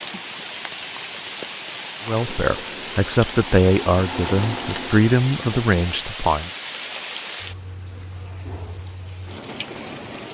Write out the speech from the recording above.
welfare, except that they are given the freedom of the range to find.